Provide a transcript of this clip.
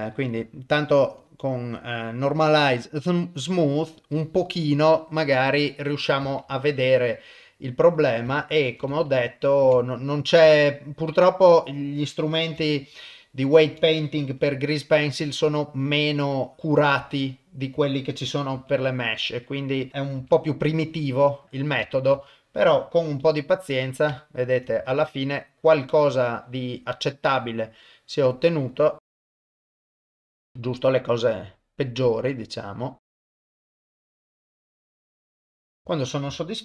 quindi intanto con Normalize Smooth un pochino magari riusciamo a vedere il problema, e come ho detto non c'è, purtroppo gli strumenti di weight painting per grease pencil sono meno curati di quelli che ci sono per le mesh, e quindi è un po' più primitivo il metodo, però con un po' di pazienza, vedete, alla fine qualcosa di accettabile si è ottenuto, giusto le cose peggiori, diciamo. Quando sono soddisfatto